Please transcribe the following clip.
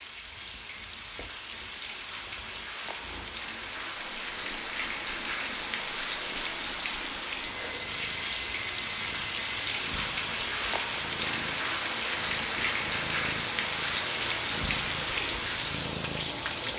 (no speech)